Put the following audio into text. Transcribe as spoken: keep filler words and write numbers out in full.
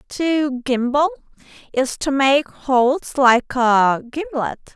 to gimbal is to make holes like a gimlet.